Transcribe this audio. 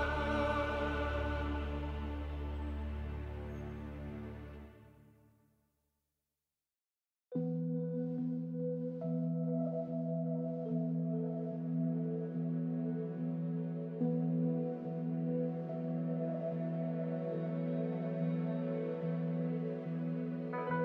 (no speech)